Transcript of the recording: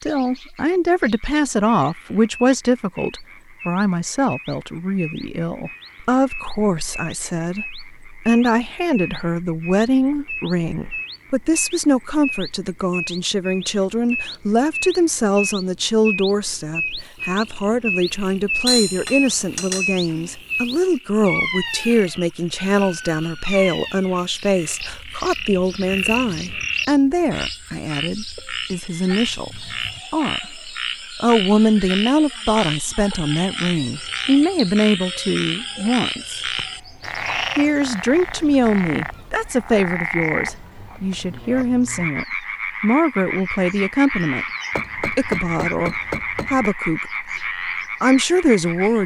Still, I endeavored to pass it off, which was difficult, for I myself felt really ill. "Of course," I said, and I handed her the wedding ring. But this was no comfort to the gaunt and shivering children, left to themselves on the chill doorstep, half-heartedly trying to play their innocent little games. A little girl, with tears making channels down her pale, unwashed face, caught the old man's eye. "And there," I added, "is his initial, R. Oh, woman, the amount of thought I spent on that ring. He may have been able to once. Here's Drink to Me Only. That's a favorite of yours. You should hear him sing it. Margaret will play the accompaniment." Ichabod or Habakkuk. I'm sure there's a word